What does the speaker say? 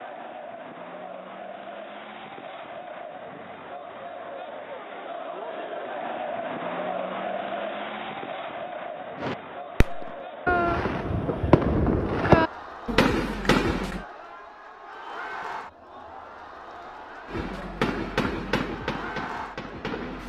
(no speech)